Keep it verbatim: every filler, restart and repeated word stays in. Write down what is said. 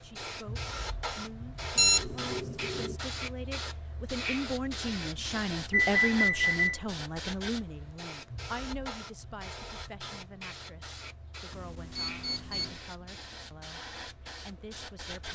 She spoke, moved, paused, gesticulated, with an inborn genius shining through every motion and tone like an illuminating lamp. "I know you despise the profession of an actress," the girl went on, with heightened color, "and this was their